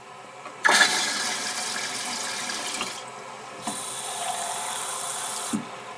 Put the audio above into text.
(no speech)